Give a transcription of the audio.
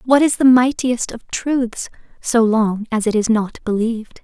What is the mightiest of truths, so long as it is not believed?